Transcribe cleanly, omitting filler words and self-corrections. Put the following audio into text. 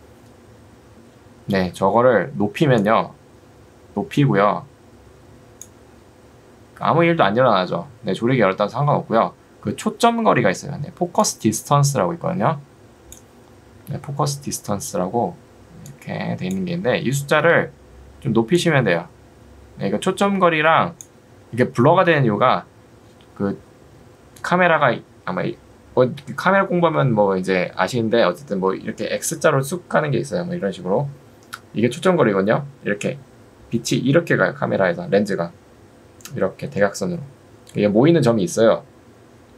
네, 저거를 높이면요. 높이고요. 아무 일도 안 일어나죠. 네, 조리개 열었다도 상관없고요. 그 초점 거리가 있어요. 네, 포커스 디스턴스라고 있거든요. 네, 포커스 디스턴스라고 이렇게 돼 있는 게 있는데 이 숫자를 좀 높이시면 돼요. 네, 그러니까 초점 거리랑 이게 블러가 되는 이유가 그 카메라가 아마 뭐 카메라 공부하면 뭐 이제 아시는데 어쨌든 뭐 이렇게 X자로 쑥 가는 게 있어요. 뭐 이런 식으로 이게 초점 거리거든요. 이렇게 빛이 이렇게 가요. 카메라에서 렌즈가 이렇게 대각선으로 이게 모이는 점이 있어요.